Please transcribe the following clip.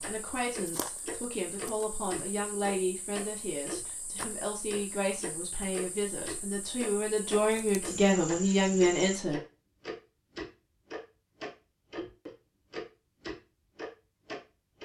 an acquaintance took him to call upon a young lady friend of his, to whom Elsie Grayson was paying a visit, and the two were in the drawing room together when the young man entered.